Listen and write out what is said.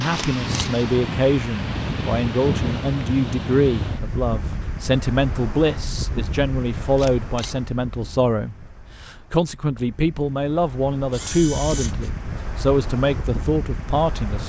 Happiness may be occasioned by indulging an undue degree of love. Sentimental bliss is generally followed by sentimental sorrow. Consequently, people may love one another too ardently, so as to make the thought of parting a